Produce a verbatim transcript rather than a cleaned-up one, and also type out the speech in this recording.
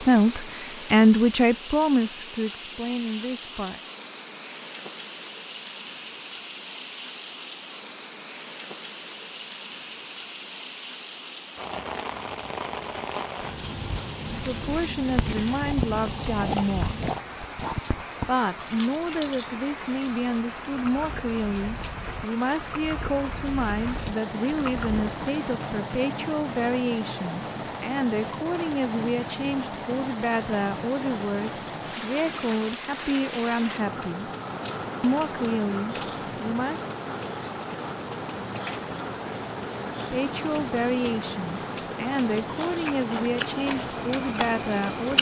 felt, and which I promised to explain in this part. Proportionate the mind loves God more. But in order that this may be understood more clearly, we must here call to mind that we live in a state of perpetual variation, and according as we are changed for the better or the worse, we are called happy or unhappy. More clearly, we must perpetual variation, and according as we are changed for the better or